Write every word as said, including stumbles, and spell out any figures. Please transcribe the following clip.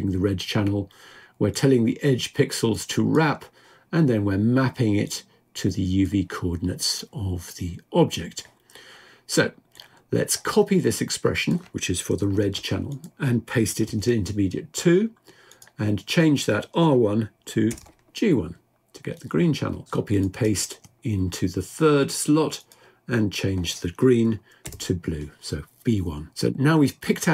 the red channel. We're telling the edge pixels to wrap, and then we're mapping it to the U V coordinates of the object. So let's copy this expression, which is for the red channel, and paste it into intermediate two, and change that R one to G one to get the green channel. Copy and paste into the third slot and change the green to blue, so B one. So now we've picked out